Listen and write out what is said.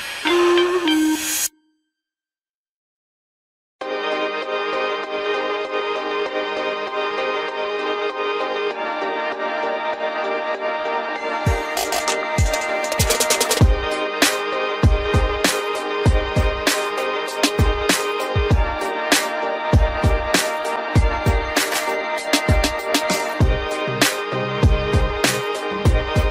(no speech)